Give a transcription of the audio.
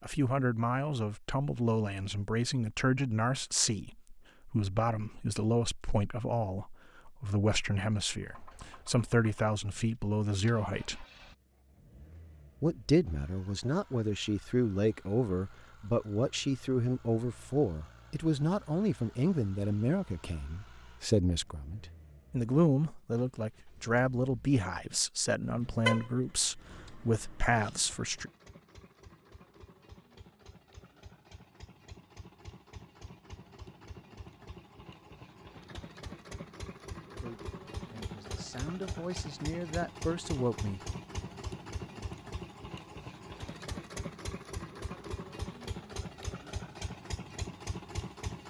a few hundred miles of tumbled lowlands embracing the turgid Nares Sea, whose bottom is the lowest point of all of the Western Hemisphere, some 30,000 feet below the zero height. What did matter was not whether she threw Lake over, but what she threw him over for. It was not only from England that America came, said Miss Grummet. In the gloom, they looked like drab little beehives set in unplanned groups with paths for streets. It was the sound of voices near that first awoke me.